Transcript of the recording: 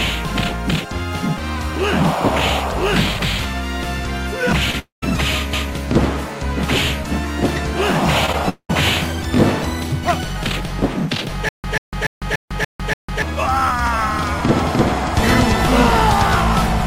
(no speech)